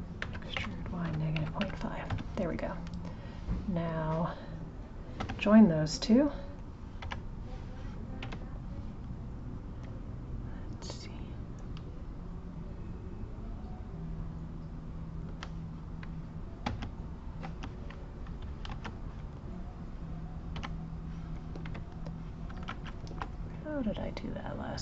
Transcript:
Extrude y negative 0.5. There we go. Now join those two. Let's see. How did I do that last